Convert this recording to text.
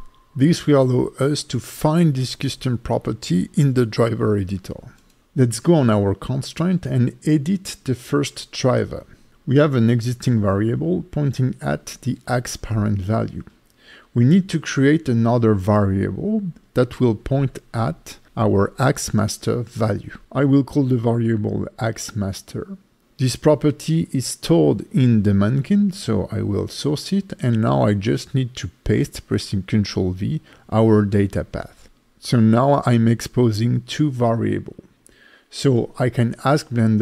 This will allow us to find this custom property in the driver editor. Let's go on our constraint and edit the first driver. We have an existing variable pointing at the Axe parent value. We need to create another variable that will point at our Axe master value. I will call the variable Axe master. This property is stored in the Munkin, so I will source it, and now I just need to paste, pressing Ctrl V, our data path. So now I'm exposing two variables. So I can ask Blender